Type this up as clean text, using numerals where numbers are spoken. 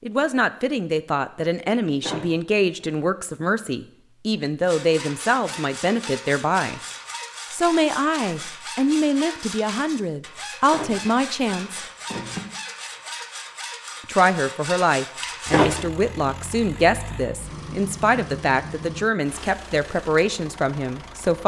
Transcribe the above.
It was not fitting, they thought, that an enemy should be engaged in works of mercy, even though they themselves might benefit thereby. So may I, and you may live to be 100. I'll take my chance. Try her for her life, and Mr. Whitlock soon guessed this, in spite of the fact that the Germans kept their preparations from him so far.